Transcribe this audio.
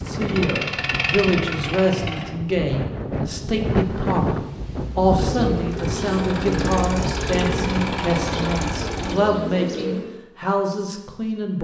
Here, villagers resident in-game, a stately park. All of a sudden, the sound of guitars, dancing, castanets, love-making, houses clean and